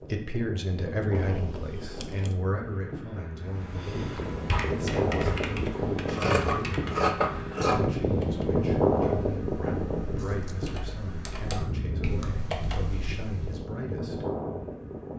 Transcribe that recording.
It peers into every hiding place, and wherever it finds one of the little, it sends little gold shards into it, sunbeams which even bright Mr. Sun cannot chase away until he shines his brightest.